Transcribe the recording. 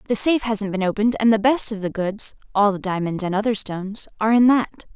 The safe hasn't been opened, and the best of the goods, all the diamonds and other stones, are in that.